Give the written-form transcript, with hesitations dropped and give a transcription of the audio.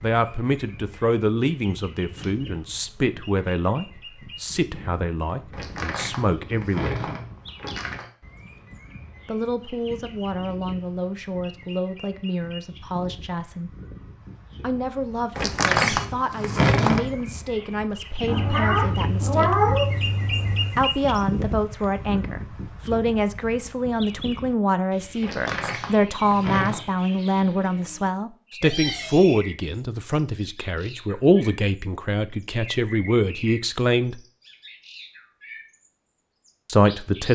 They are permitted to throw the leavings of their food and spit where they like, sit how they like, and smoke everywhere. The little pools of water along the low shores glowed like mirrors of polished jacinth. I never loved this lake. I thought I did. I made a mistake, and I must pay the penalty of that mistake. Out beyond, the boats were at anchor, floating as gracefully on the twinkling water as seabirds, their tall masts bowing landward on the swell. Stepping forward again to the front of his carriage, where all the gaping crowd could catch every word, he exclaimed, "Cite the